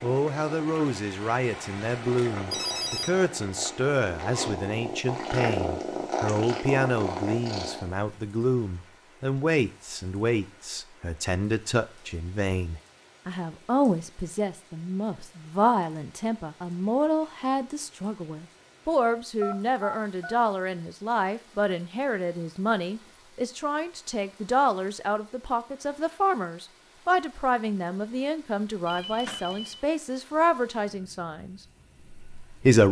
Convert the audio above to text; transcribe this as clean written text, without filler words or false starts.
Oh, how the roses riot in their bloom. The curtains stir as with an ancient pain. Her old piano gleams from out the gloom, then waits and waits, her tender touch in vain. I have always possessed the most violent temper a mortal had to struggle with. Forbes, who never earned $1 in his life, but inherited his money, is trying to take the dollars out of the pockets of the farmers by depriving them of the income derived by selling spaces for advertising signs. Is a